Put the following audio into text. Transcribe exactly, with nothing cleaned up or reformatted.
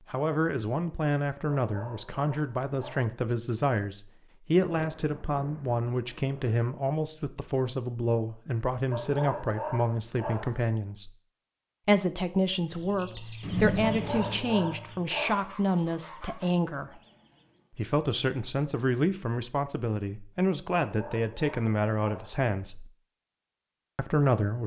However, as one plan after another was conjured by the strength of his desires, he at last hit upon one which came to him almost with the force of a blow, and brought him sitting upright among his sleeping companions. As the technicians worked, their attitude changed from shock numbness to anger. He felt a certain sense of relief from responsibility, and was glad that they had taken the matter out of his hands. After another,